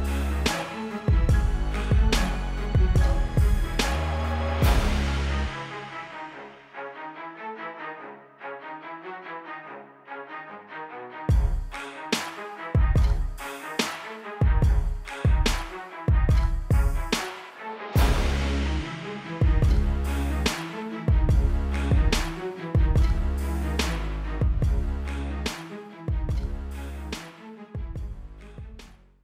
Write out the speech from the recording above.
(no speech)